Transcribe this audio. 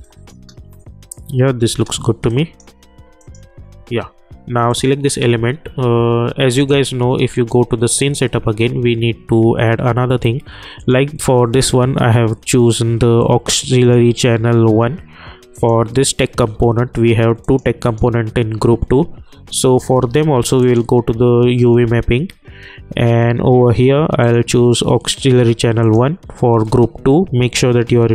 Yeah, this looks good to me. Yeah, now select this element. As you guys know, if you go to the scene setup again, we need to add another thing. Like for this one, I have chosen the auxiliary channel 1. For this tech component, we have 2 tech component in group 2. So for them also we will go to the UV mapping, and over here I'll choose auxiliary channel 1 for group 2. Make sure that you are